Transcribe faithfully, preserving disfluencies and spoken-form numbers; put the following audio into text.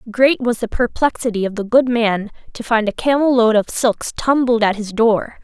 Great was the perplexity of the good man to find a camel-load of silks tumbled at his door.